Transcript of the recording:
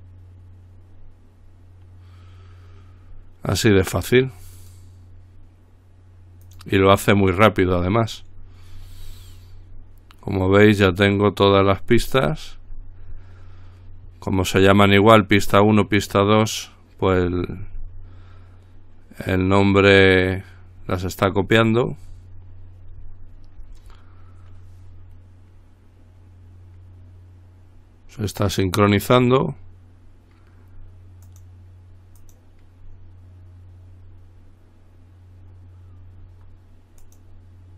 Así de fácil. Y lo hace muy rápido además. Como veis ya tengo todas las pistas. Como se llaman igual, pista 1, pista 2, pues el nombre las está copiando. Se está sincronizando.